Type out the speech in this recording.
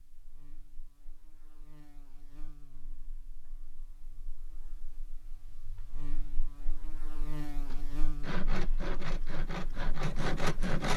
(no speech)